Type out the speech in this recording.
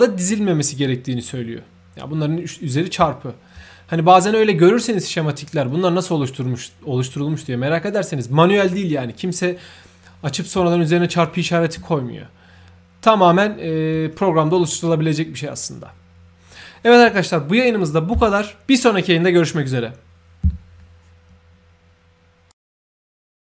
da dizilmemesi gerektiğini söylüyor. Ya bunların üzeri çarpı. Hani bazen öyle görürseniz şematikler, bunlar nasıl oluşturulmuş diye merak ederseniz manuel değil yani. Kimse açıp sonradan üzerine çarpı işareti koymuyor. Tamamen programda oluşturulabilecek bir şey aslında. Evet arkadaşlar, bu yayınımızda bu kadar. Bir sonraki yayında görüşmek üzere.